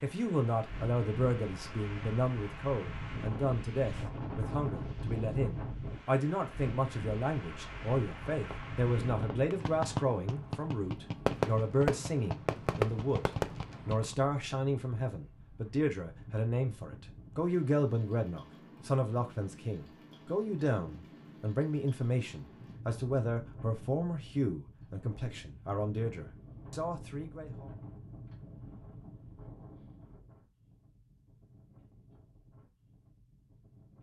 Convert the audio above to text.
If you will not allow the bird that is being benumbed with cold and done to death with hunger to be let in, I do not think much of your language or your faith. There was not a blade of grass growing from root, nor a bird singing in the wood, nor a star shining from heaven, but Deirdre had a name for it. Go you Gelban Grednock, son of Lochlan's king, go you down and bring me information as to whether her former hue and complexion are on Deirdre. I saw 3 great horns.